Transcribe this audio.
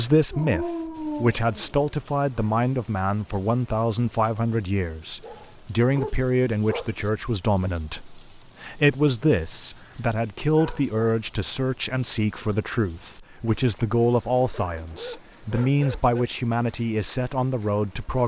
This myth, which had stultified the mind of man for 1,500 years, during the period in which the Church was dominant. It was this that had killed the urge to search and seek for the truth, which is the goal of all science, the means by which humanity is set on the road to progress.